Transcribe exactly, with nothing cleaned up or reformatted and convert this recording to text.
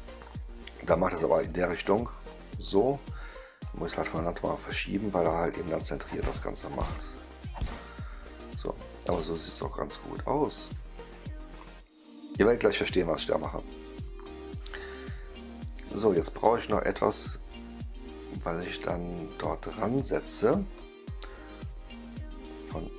Da macht es aber in der Richtung so. Muss ich halt von Hand mal verschieben, weil er halt eben dann zentriert das Ganze macht. So, aber so sieht es auch ganz gut aus. Ihr werdet gleich verstehen, was ich da mache. So, jetzt brauche ich noch etwas, was ich dann dort dran setze. Von